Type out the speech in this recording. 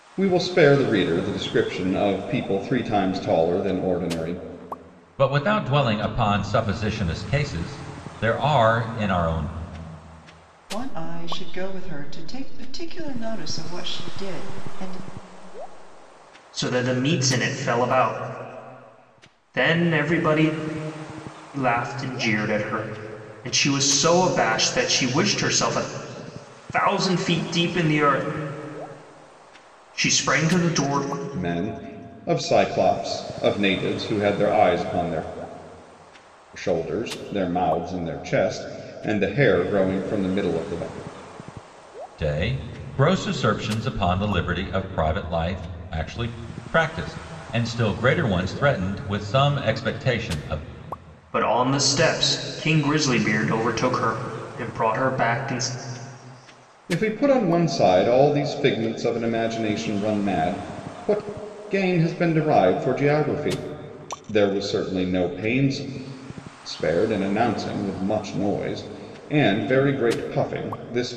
We will spare the reader the description of people 3 times taller than ordinary. But without dwelling upon suppositionist cases, there are in our own. One eye should go with her to take particular notice of what she did, and so that the meats in it fell about. Then everybody laughed and jeered at her, and she was so abashed that she wished herself 1,000 feet deep in the earth. She sprang to the door. Men, of Cyclops, of natives who had their eyes upon their shoulders, their mouths, and their chest, and the hair growing from the middle of the back. Day, gross usurpations upon the liberty of private life actually practiced, and still greater ones threatened with some expectation of. But on the steps, King Grizzlybeard overtook her and brought her back and. If we put on one side all these figments of an imagination run mad, what gain has been derived for geography? There was certainly no pains spared in announcing with much noise and very great puffing this